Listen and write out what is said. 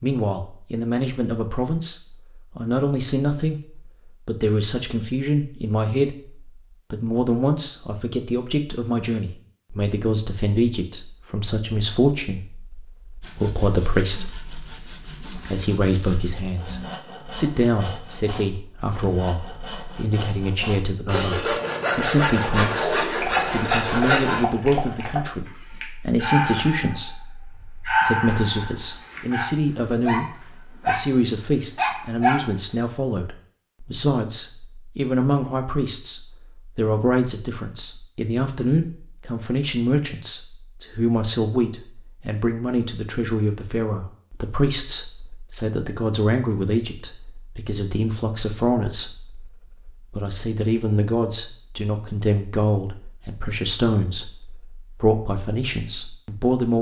Meanwhile, in the management of a province, I not only see nothing, but there is such confusion in my head, that more than once I forget the object of my journey." "May the gods defend Egypt from such a misfortune," replied the priest, as he raised both his hands. "Sit down," said he, after a while, indicating a chair to the donor. "You sent me, Prince, to become familiar with the wealth of the country and its institutions," said Mentezufis. "In the city of Anu a series of feasts and amusements now followed. Besides, even among high priests there are grades of difference. In the afternoon come Phoenician merchants, to whom I sell wheat and bring money to the treasury of the pharaoh. The priests say that the gods are angry with Egypt because of the influx of foreigners, but I see that even the gods do not condemn gold and precious stones brought by Phoenicians, and boil them all